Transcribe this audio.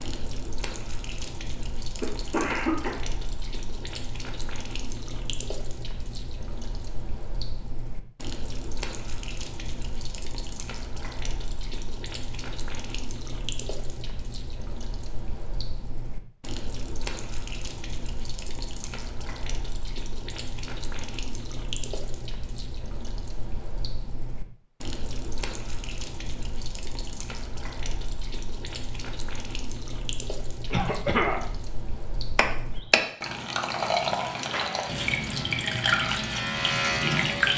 (no speech)